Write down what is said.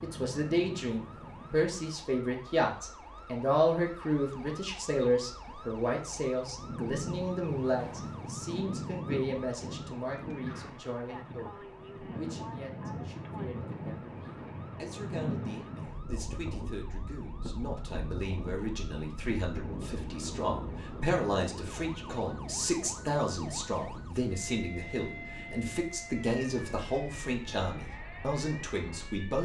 It was the Daydream, Percy's favorite yacht, and all her crew of British sailors, her white sails glistening in the moonlight, seemed to convey a message to Marguerite of joy and hope, which yet she feared could never be. As regarded this 23rd Dragoons, not, I believe, originally 350 strong, paralyzed a French column 6,000 strong, then ascending the hill, and fixed the gaze of the whole French army. 1,000 twigs we both